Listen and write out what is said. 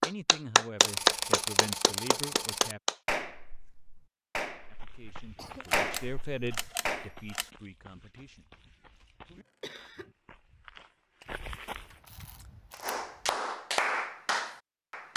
Anything, however, that prevents the labor or application to which they are fetid defeats free competition.